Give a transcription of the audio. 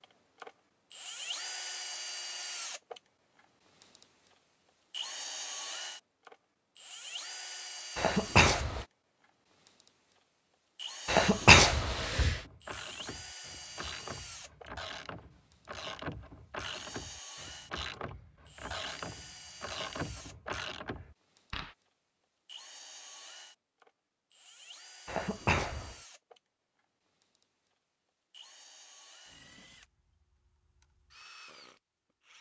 (no speech)